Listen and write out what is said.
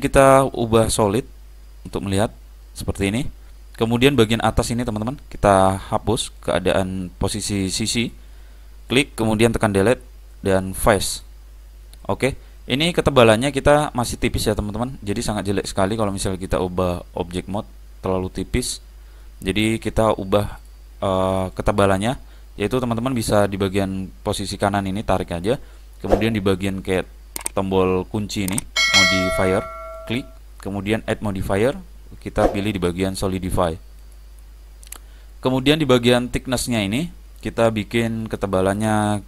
Kita ubah solid untuk melihat seperti ini. Kemudian bagian atas ini teman-teman kita hapus keadaan posisi sisi, klik kemudian tekan delete dan face. Oke, ini ketebalannya kita masih tipis ya teman-teman, jadi sangat jelek sekali kalau misalnya kita ubah object mode terlalu tipis. Jadi kita ubah ketebalannya, yaitu teman-teman bisa di bagian posisi kanan ini tarik aja, kemudian di bagian kayak tombol kunci ini modifier, klik kemudian add modifier, kita pilih di bagian solidify. Kemudian di bagian thickness-nya ini kita bikin ketebalannya